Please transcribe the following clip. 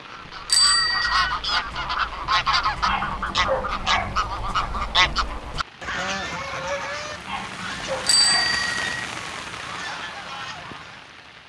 (no speech)